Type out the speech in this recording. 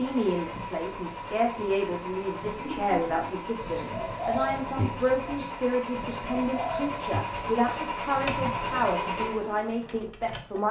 See me in this place and scarcely able to leave this chair without assistance, as I am some broken-spirited, dependent creature, without the courage or power to do what I may think best for my